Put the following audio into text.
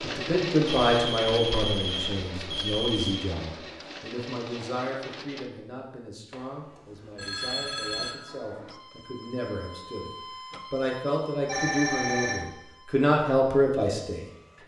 To bid goodbye to my old brother in chains was no easy job. And if my desire for freedom had not been as strong as my desire for life itself, I could never have stood it. But I felt that I could do her no good, could not help her if I stayed.